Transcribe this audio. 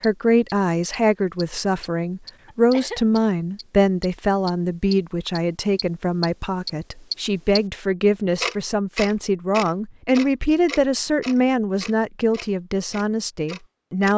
Her great eyes, haggard with suffering, rose to mine. Then they fell on the bead which I had taken from my pocket. She begged forgiveness for some fancied wrong, and repeated that a certain man was not guilty of dishonesty. Now